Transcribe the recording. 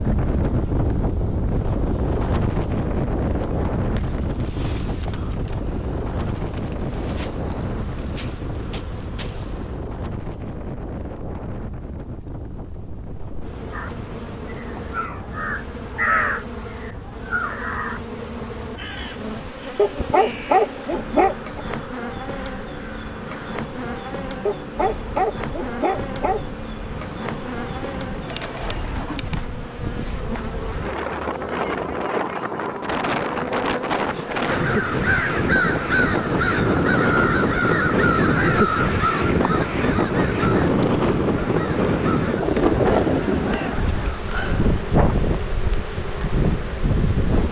(no speech)